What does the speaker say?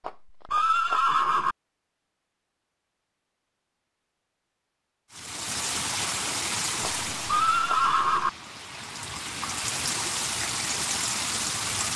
(no speech)